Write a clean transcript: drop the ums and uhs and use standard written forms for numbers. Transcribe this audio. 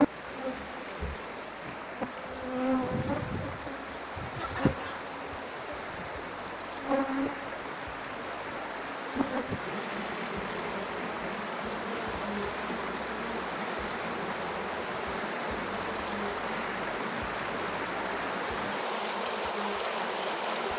(no speech)